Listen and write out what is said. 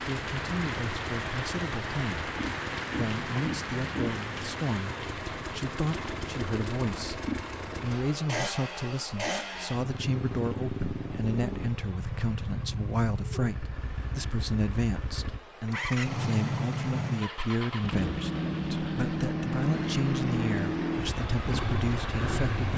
It continued thus for a considerable time. Then, amidst the uproar of the storm, she thought she heard a voice, and raising herself to listen, saw the chamber door open, and Annette enter with a countenance of wild affright. This person advanced, and the plain flame alternately appeared and vanished, but that the violent change in the air which the tempest produced had affected